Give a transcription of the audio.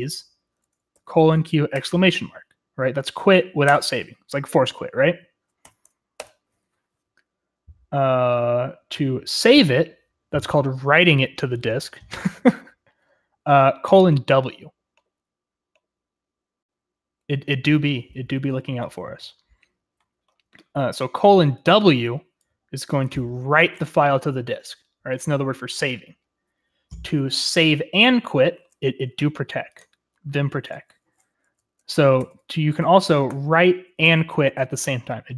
:Q ! Right? That's quit without saving. It's like force quit, right? To save it, that's called writing it to the disk. :W. It do be looking out for us. So :W is going to write the file to the disk. Right? It's another word for saving. To save and quit, it do protect, vim protect. So you can also write and quit at the same time.